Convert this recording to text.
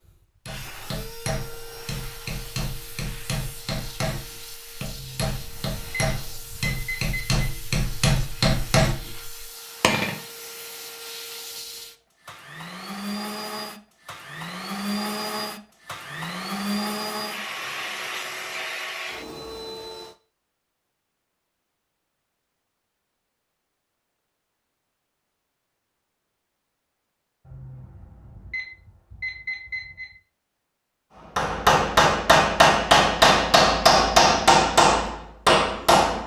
(no speech)